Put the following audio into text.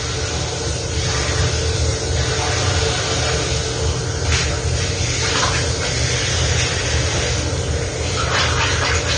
(no speech)